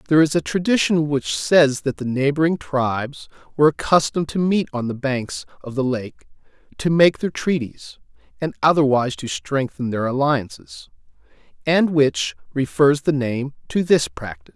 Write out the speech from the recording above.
There is a tradition which says that the neighboring tribes were accustomed to meet on the banks of the lake to make their treaties, and otherwise to strengthen their alliances, and which refers the name to this practice.